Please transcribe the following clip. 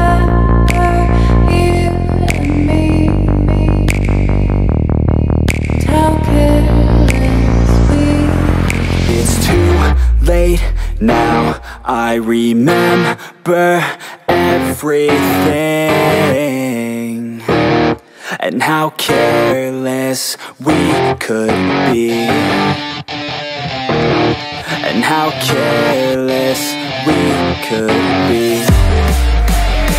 Now I remember everything and how careless we could be, and how careless we could be.